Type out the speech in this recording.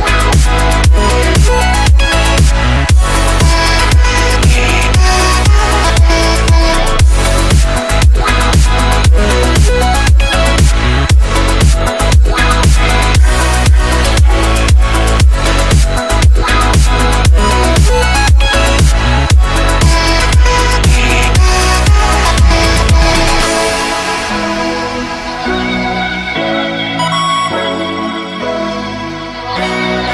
(no speech)